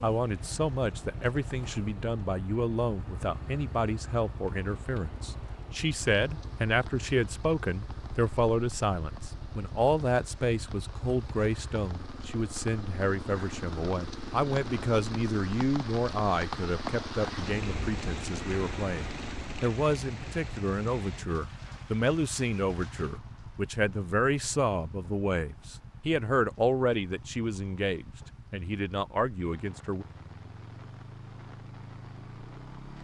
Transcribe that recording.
I wanted so much that everything should be done by you alone without anybody's help or interference," she said, and after she had spoken, there followed a silence. When all that space was cold gray stone, she would send Harry Feversham away. "I went because neither you nor I could have kept up the game of pretenses we were playing. There was in particular an overture, the Melusine overture, which had the very sob of the waves." He had heard already that she was engaged, and he did not argue against her